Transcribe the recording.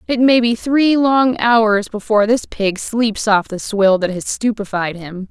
It may be 3 long hours before this pig sleeps off the swill that has stupefied him.